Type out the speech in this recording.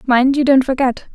Mind you don't forget.